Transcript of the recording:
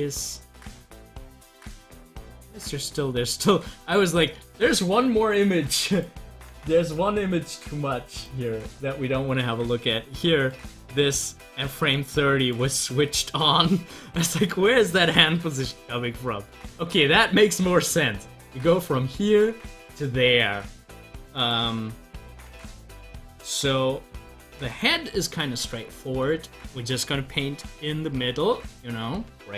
Yes. There's still. I was like, there's one more image. There's one image too much here that we don't want to have a look at. Here, this and frame 30 was switched on. I was like, where is that hand position coming from? Okay, that makes more sense. We go from here to there. So the head is kind of straightforward. We're just gonna paint in the middle, you know,